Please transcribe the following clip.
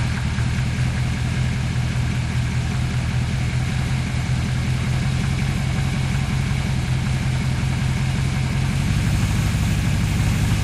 (no speech)